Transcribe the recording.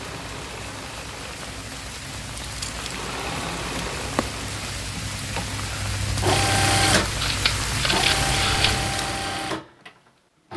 (no speech)